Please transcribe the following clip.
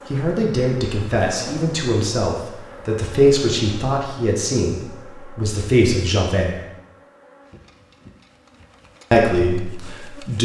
He hardly dared to confess, even to himself, that the face which he thought he had seen was the face of Javert. Exactly.